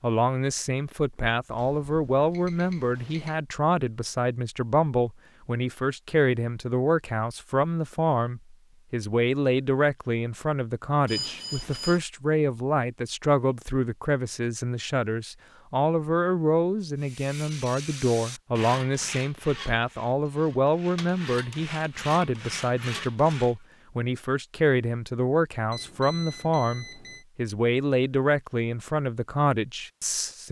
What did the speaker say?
Along this same footpath Oliver well remembered he had trotted beside Mr. Bumble when he first carried him to the workhouse from the farm. His way lay directly in front of the cottage. With the first ray of light that struggled through the crevices in the shutters, Oliver arose and again unbarred the door. Along this same footpath Oliver well remembered he had trotted beside Mr. Bumble when he first carried him to the workhouse from the farm. His way lay directly in front of the cottage.